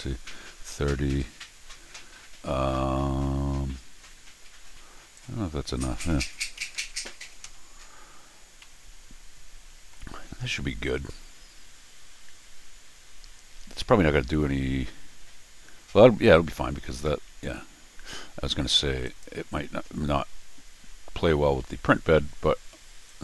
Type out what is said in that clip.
see, 30. I don't know if that's enough. Yeah. That should be good. It's probably not going to do any. Well, yeah, it'll be fine because that. Yeah, I was going to say it might not play well with the print bed, but